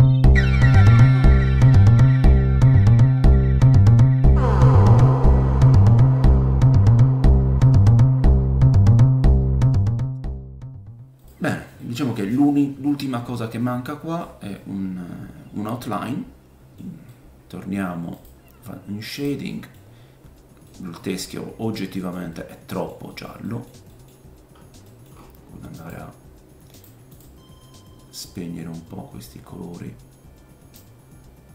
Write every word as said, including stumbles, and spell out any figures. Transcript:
Bene, diciamo che l'ultima cosa che manca qua è un, un outline. Torniamo in shading. Il teschio oggettivamente è troppo giallo. Devo andare a spegnere un po' questi colori.